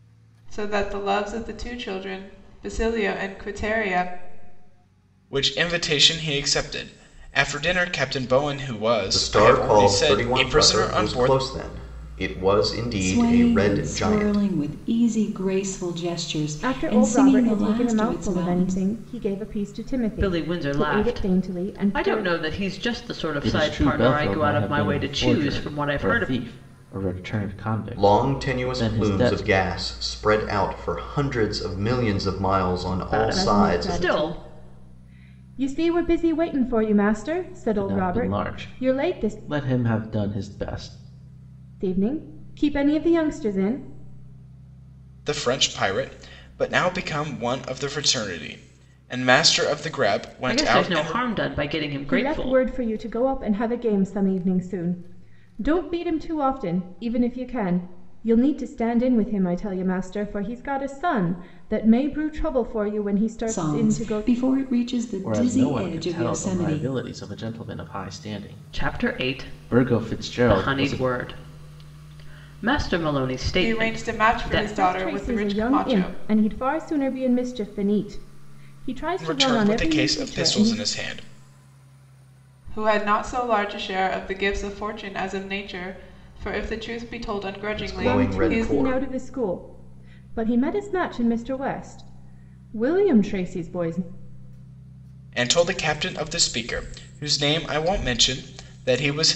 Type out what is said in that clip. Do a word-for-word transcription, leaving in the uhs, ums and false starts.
so that the loves of the two children, Basilio and Quiteria, which invitation he accepted. After dinner, Captain Bowen, who was, the star called said, a prisoner on board, was close then. It was indeed swaying a red and giant. Swirling with easy, graceful gestures. After and old Robert had taken a mouthful of anything, he gave a piece to Timothy. Billy Windsor laughed. Ate it daintily and I don't know that he's just the sort of side partner I go out of my way to choose from what I've heard of him. Or a returned convict. Long, tenuous plumes of gas spread out for hundreds of millions of miles on all sides. Still. You see, we're busy waiting for you, master, said old Robert. Large. You're late this... Let him have done his best. Evening. Keep any of the youngsters in. The French pirate, but now become one of the fraternity, and master of the Grab, went out. I guess there's no harm done by getting him grateful. He left word for you to go up and have a game some evening soon. Don't beat him too often, even if you can. You'll need to stand in with him, I tell you, master, for he's got a son that may brew trouble for you when he starts Songs, in to go... before it reaches the Whereas dizzy no edge of Yosemite. The liabilities of a gentleman of high standing. Chapter eight. Burgo Fitzgerald. The honeyed a... word. Master Maloney's statement... He arranged a match for his daughter with the rich Camacho. And he'd far sooner be in mischief than eat. He tries to run on with a case of pistols in his hand. Who had not so large a share of the gifts of fortune as of nature, for if the truth be told ungrudgingly, he is out of his school. But he met his match in Mister West, William Tracy's boys, and told the captain of the Speaker, whose name I won't mention, that he was